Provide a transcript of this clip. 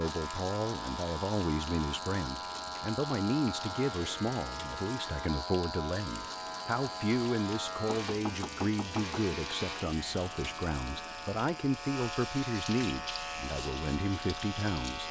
Paul, and I have always been his friend. And though my means to give are small, at least I can afford to lend. How few in this cold age of greed do good except on selfish grounds. But I can feel for Peter's needs, and I will lend him £50.